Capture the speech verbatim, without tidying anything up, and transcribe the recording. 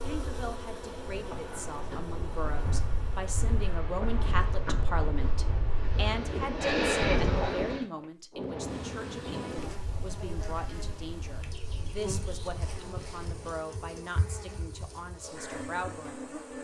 Canterville had degraded itself among boroughs by sending a Roman Catholic to Parliament, and had done so at the very moment in which the Church of England was being brought into danger. This was what had come upon the borough by not sticking to honest Mister Browborough.